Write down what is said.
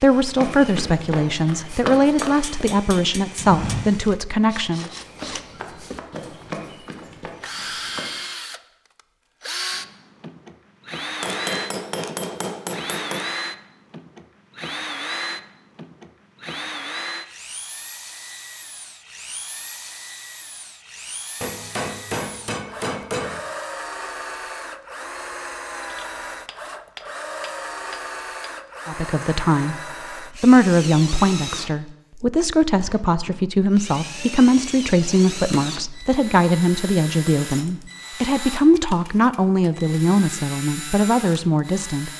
There were still further speculations that related less to the apparition itself than to its connection. Of the time, the murder of young Poindexter. With this grotesque apostrophe to himself, he commenced retracing the footmarks that had guided him to the edge of the opening. It had become the talk not only of the Leona settlement, but of others more distant,